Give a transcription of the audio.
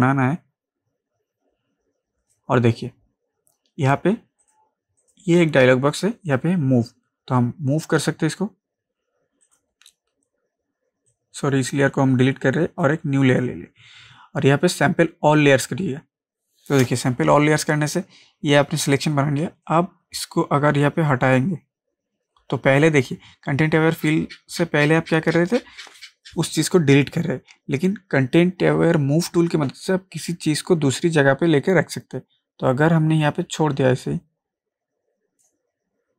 बनाना है। और देखिए यहाँ पे ये एक डायलॉग बॉक्स है, यहाँ पे मूव, तो हम मूव कर सकते हैं इसको। सॉरी, इस लेयर को हम डिलीट कर रहे हैं और एक न्यू लेयर ले लें और यहाँ पे सैंपल ऑल लेयर्स करिएगा। तो देखिए सैंपल ऑल लेयर्स करने से ये आपने सिलेक्शन बना लिया। अब इसको अगर यहाँ पे हटाएंगे तो पहले देखिए कंटेंट अवेयर फील से पहले आप क्या कर रहे थे, उस चीज़ को डिलीट कर रहे हैं, लेकिन कंटेंट अवेयर मूव टूल की मदद से आप किसी चीज़ को दूसरी जगह पे लेकर रख सकते हैं। तो अगर हमने यहाँ पे छोड़ दिया ऐसे ही,